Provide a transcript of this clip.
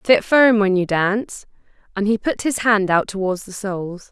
Fit firm when you dance. And he put his hand out towards the soles.